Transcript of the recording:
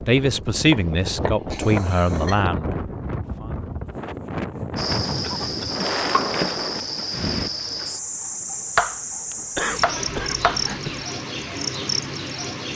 Davis, perceiving this, got between her and the land.